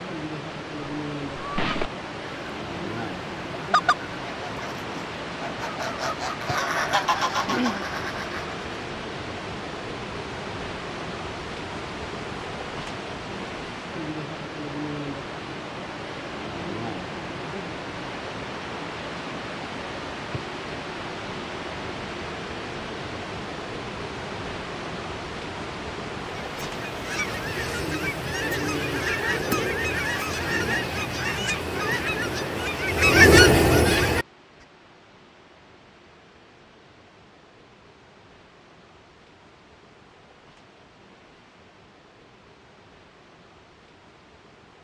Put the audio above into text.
(no speech)